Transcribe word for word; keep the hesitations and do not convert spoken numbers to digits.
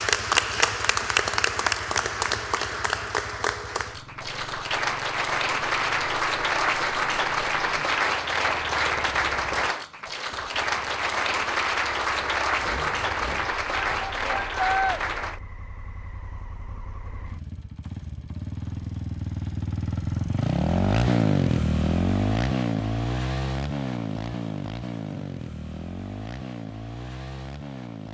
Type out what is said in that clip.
(no speech)